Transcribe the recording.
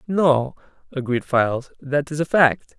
No, agreed Files. That is a fact.